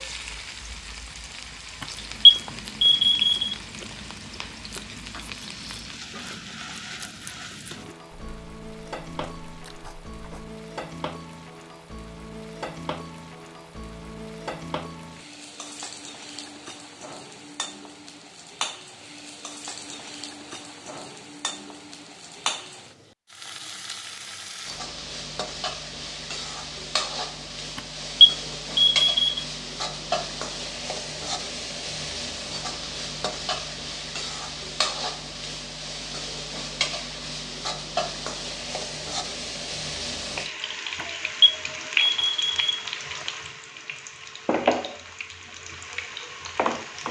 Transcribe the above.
(no speech)